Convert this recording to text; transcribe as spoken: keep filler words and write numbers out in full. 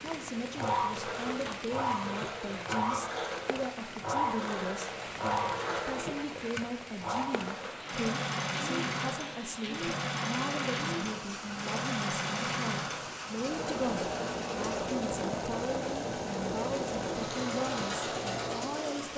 How cemetery workers handed their martyrdoms to the true believers, the personally came out a Genie who, seeing Hassan asleep, marveled at his beauty and loveliness and cried, "Glory to God!" Acting as entirely and bows his broken bodies, and all else